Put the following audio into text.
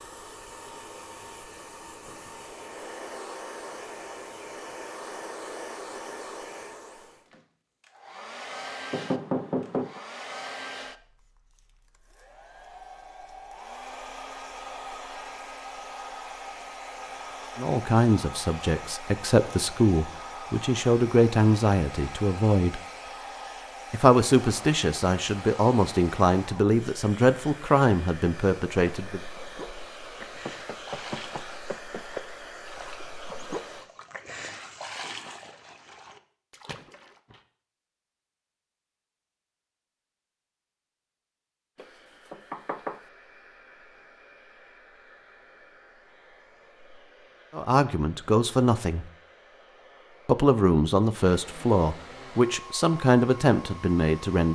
On all kinds of subjects except the school, which he showed a great anxiety to avoid. If I were superstitious, I should be almost inclined to believe that some dreadful crime had been perpetrated with... Our argument goes for nothing. A couple of rooms on the first floor, which some kind of attempt had been made to render